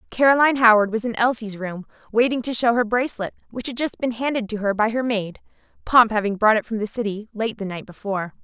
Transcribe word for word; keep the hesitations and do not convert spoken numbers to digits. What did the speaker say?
Caroline Howard was in Elsie's room, waiting to show her bracelet, which had just been handed to her by her maid, Pomp having brought it from the city late the night before.